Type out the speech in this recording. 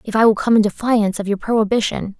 if I will come in defiance of your prohibition,